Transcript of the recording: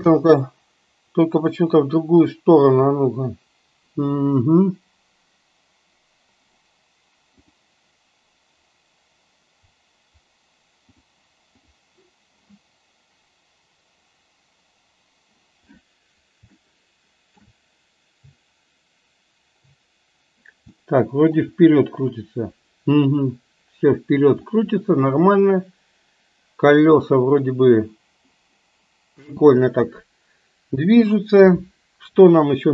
Только почему-то в другую сторону, а ну-ка. Угу. Так, вроде вперед крутится. Угу. Все вперед крутится, нормально. Колеса вроде бы прикольно так движутся. Что нам еще